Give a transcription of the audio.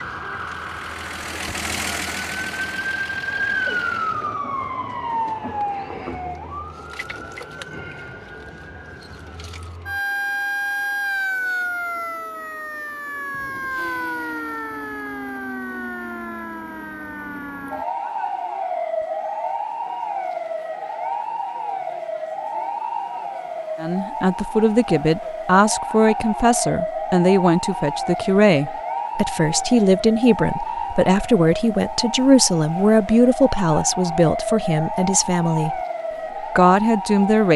At the foot of the gibbet, asked for a confessor, and they went to fetch the curé. At first he lived in Hebron, but afterward he went to Jerusalem, where a beautiful palace was built for him and his family. God had doomed their race